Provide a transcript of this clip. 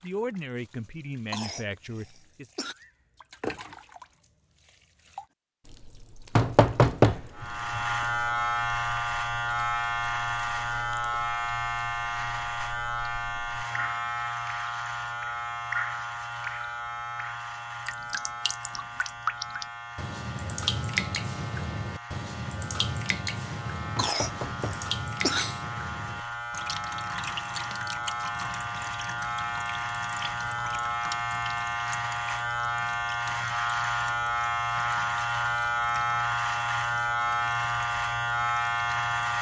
The ordinary competing manufacturer is...